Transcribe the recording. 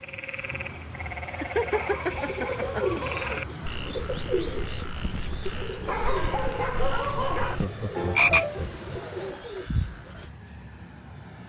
(no speech)